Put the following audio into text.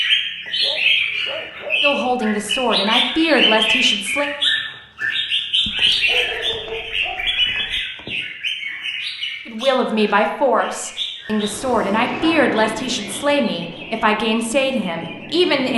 Still holding the sword, and I feared lest he should slip. Will of me by force. The sword, and I feared lest he should slay me if I gainsayed him, even